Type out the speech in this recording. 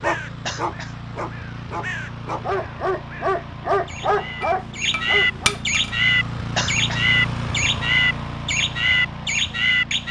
(no speech)